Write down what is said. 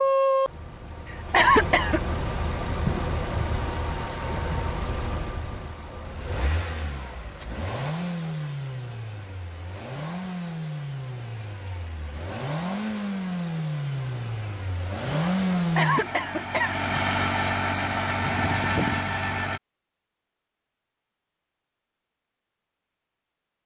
(no speech)